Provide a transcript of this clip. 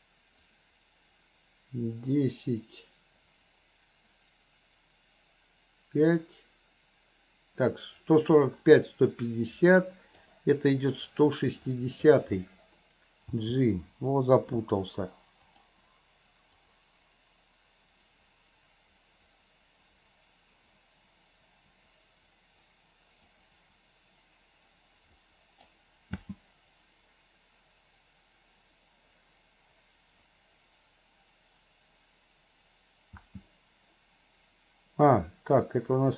10. 5. Так, 145, 150. Это идет 160 G. О, запутался. Так, это у нас